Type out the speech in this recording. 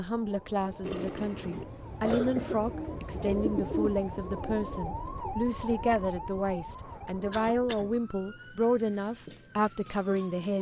The humbler classes of the country, a linen frock extending the full length of the person, loosely gathered at the waist, and a veil or wimple broad enough after covering the head